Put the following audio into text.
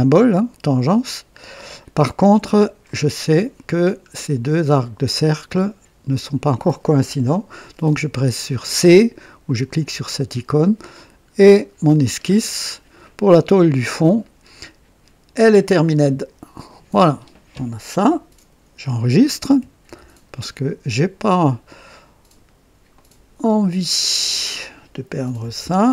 symbole, hein, tangence. Par contre, je sais que ces deux arcs de cercle ne sont pas encore coïncidents. Donc je presse sur C, ou je clique sur cette icône, et mon esquisse pour la tôle du fond, elle est terminée. Voilà, on a ça. J'enregistre, parce que j'ai pas envie de perdre ça.